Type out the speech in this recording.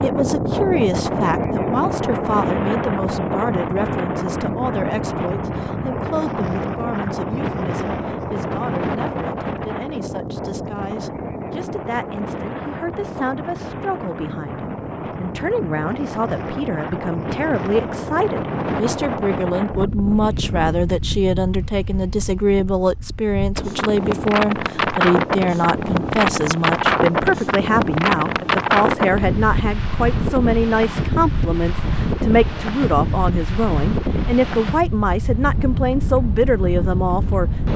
It was a curious fact that whilst her father made the most guarded references to all their exploits and clothed them with garments of euphemism, his daughter never attempted any such disguise. Just at that instant he heard the sound of a struggle behind him, and turning round he saw that Peter had become terribly excited. Mr. Briggerland would much rather that she had undertaken the disagreeable experience which lay before him, but he dare not confess as much. He had been perfectly happy now, if the false hare had not had quite so many nice compliments to make to Rudolf on his rowing, and if the white mice had not complained so bitterly of them all for